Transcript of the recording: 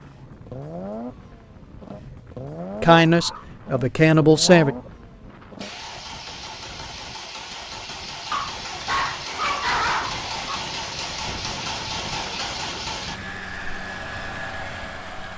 kindness of the cannibal savage.